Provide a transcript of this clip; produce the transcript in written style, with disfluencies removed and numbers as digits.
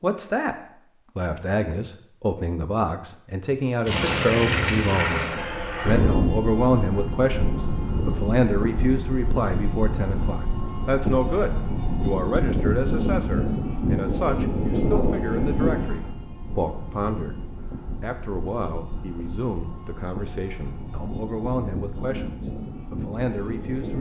"What's that?" laughed Agnes, opening the box, and taking out a 6 barrelled revolver. Redhelm overwhelmed him with questions, but Falander refused to reply before 10 o'clock. "That's no good. You are registered as assessor, and as such you still figure in the directory." Falk pondered. After a while he resumed the conversation. Redhelm overwhelmed him with questions, but Falander refused to